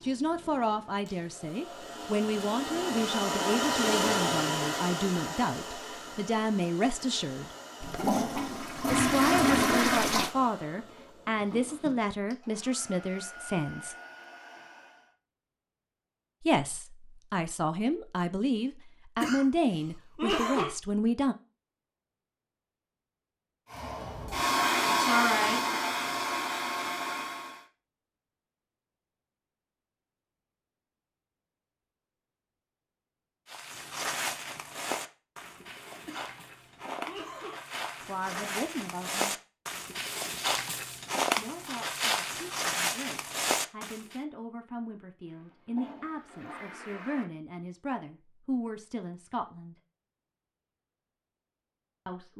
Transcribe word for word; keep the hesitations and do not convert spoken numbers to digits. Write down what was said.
She is not far off, I dare say. When we want her, we shall be able to lay hands on her, I do not doubt. Madame may rest assured. The squire has heard about your father, and this is the letter Mister Smithers sends. Yes, I saw him, I believe, at Mundane with the rest when we dined. It's all right. Well, I had written about him. Your thoughts had been sent over from Wimperfield in the absence of Sir Vernon and his brother, who were still in Scotland. House